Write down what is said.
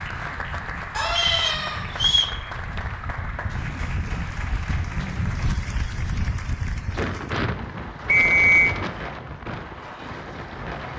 (no speech)